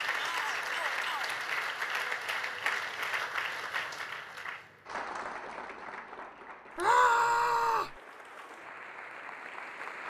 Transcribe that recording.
(no speech)